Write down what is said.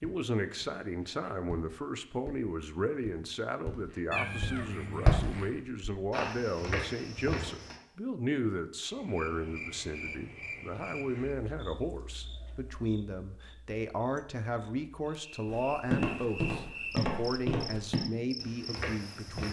It was an exciting time when the first pony was ready and saddled at the offices of Russell, Majors, and Waddell in St. Joseph. Bill knew that somewhere in the vicinity, the highwayman had a horse. Between them, they are to have recourse to law and oaths, according as may be agreed between